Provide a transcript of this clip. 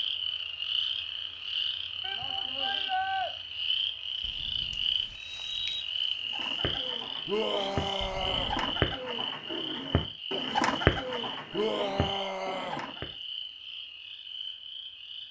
(no speech)